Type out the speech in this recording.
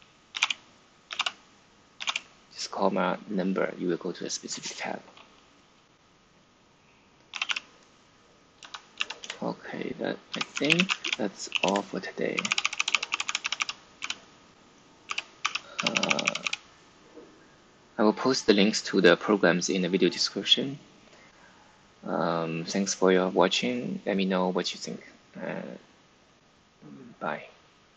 Just comma number, you will go to a specific tab. Okay, I think that's all for today. I will post the links to the programs in the video description. Thanks for your watching. Let me know what you think. Bye.